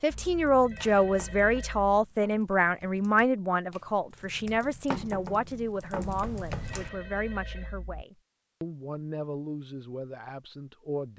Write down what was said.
15-year-old Jo was very tall, thin, and brown, and reminded one of a colt, for she never seemed to know what to do with her long limbs, which were very much in her way. One never loses, whether absent or dead.